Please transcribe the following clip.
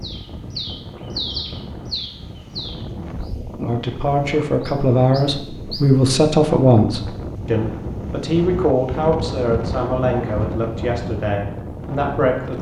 Our departure for a couple of hours. We will set off at once. But he recalled how absurd Samolenko had looked yesterday, and that broke the